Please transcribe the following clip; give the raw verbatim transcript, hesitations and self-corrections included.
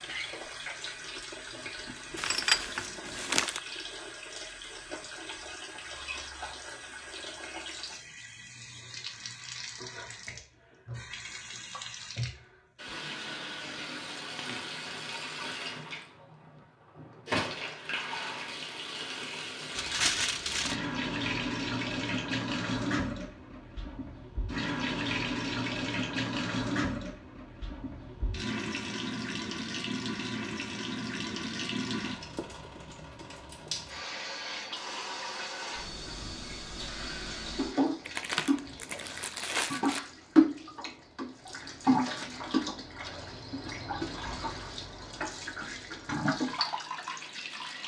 (no speech)